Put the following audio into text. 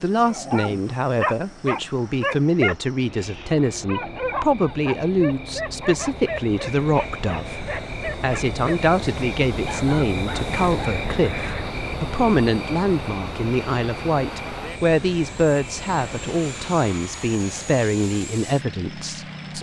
The last named, however, which will be familiar to readers of Tennyson, probably alludes specifically to the rock dove, as it undoubtedly gave its name to Culver Cliff, a prominent landmark in the Isle of Wight, where these birds have at all times been sparingly in evidence.